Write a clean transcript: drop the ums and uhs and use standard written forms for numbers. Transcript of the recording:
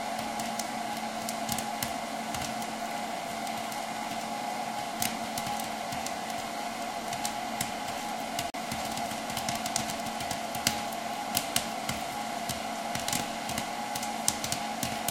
(no speech)